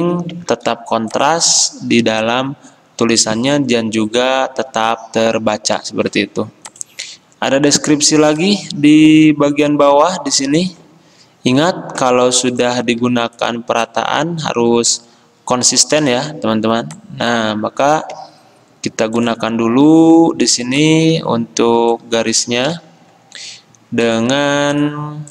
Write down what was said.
tetap kontras di dalam tulisannya dan juga tetap terbaca seperti itu. Ada deskripsi lagi di bagian bawah di sini. Ingat, kalau sudah digunakan perataan harus konsisten ya, teman-teman. Nah, maka kita gunakan dulu di sini untuk garisnya dengan